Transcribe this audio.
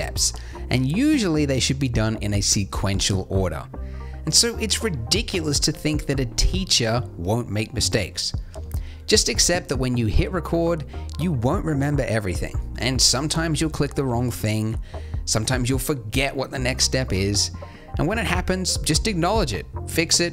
steps, and usually they should be done in a sequential order. And so it's ridiculous to think that a teacher won't make mistakes. Just accept that when you hit record, you won't remember everything, and sometimes you'll click the wrong thing, sometimes you'll forget what the next step is, and when it happens, just acknowledge it, fix it,